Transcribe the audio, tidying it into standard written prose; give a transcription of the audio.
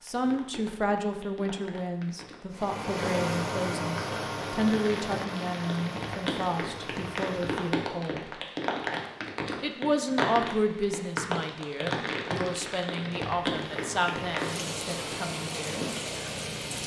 Some too fragile for winter winds, the thoughtful rain closes, tenderly tucking them from frost before they feel cold. It was an awkward business, my dear, your spending the autumn at Southend instead of coming here.